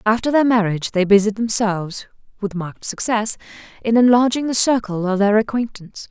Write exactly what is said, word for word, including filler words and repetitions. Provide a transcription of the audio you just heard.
After their marriage, they busied themselves, with marked success, in enlarging the circle of their acquaintance.